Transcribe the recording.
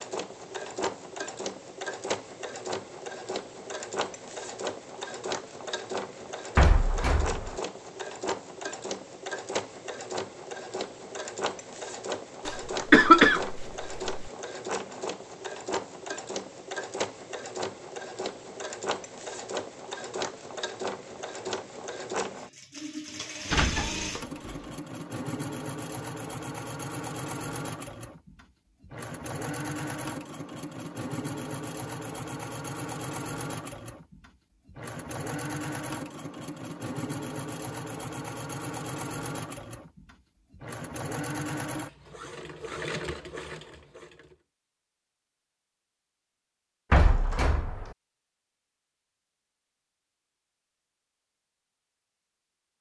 (no speech)